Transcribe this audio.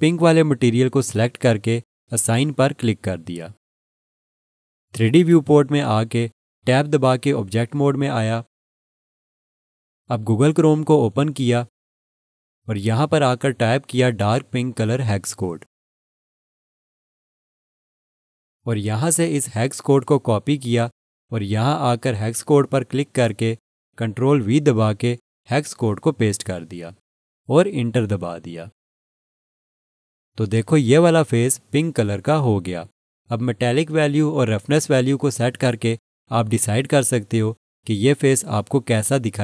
Pink वाले material को select करके असाइन पर क्लिक कर दिया। 3D व्यू पोर्ट में आके टैब दबा के ऑब्जेक्ट मोड में आया। अब गूगल क्रोम को ओपन किया और यहाँ पर आकर टाइप किया dark pink colour hex code और यहाँ से इस हेक्स कोड को कॉपी किया और यहाँ आकर हेक्स कोड पर क्लिक करके कंट्रोल V दबा के हेक्स कोड को पेस्ट कर दिया और इंटर दबा दिया। तो देखो ये वाला फेस पिंक कलर का हो गया। अब मेटेलिक वैल्यू और रफनेस वैल्यू को सेट करके आप डिसाइड कर सकते हो कि ये फेस आपको कैसा दिखाई